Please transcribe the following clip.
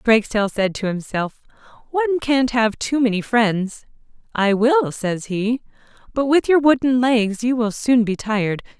Drakestail said to himself, "One can't have too many friends." "I will," says he, "but with your wooden legs you will soon be tired.